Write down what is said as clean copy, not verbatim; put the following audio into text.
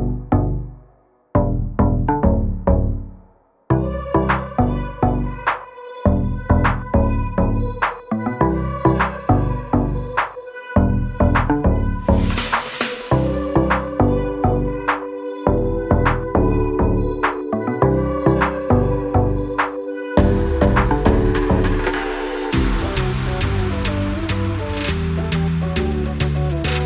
(no speech)